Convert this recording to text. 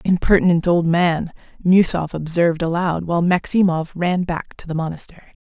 "Impertinent old man," Miusov observed aloud while Maximov ran back to the monastery.